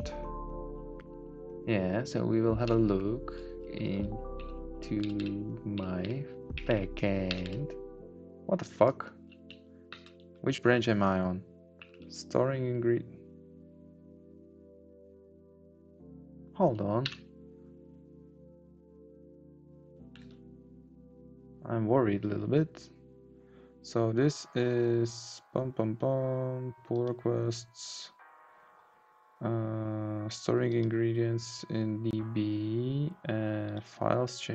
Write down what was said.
Yeah, so we will have a look into my backend. What the fuck? Which branch am I on? Storing ingredient. Hold on. I'm worried a little bit. So this is pull requests, storing ingredients in DB, files change.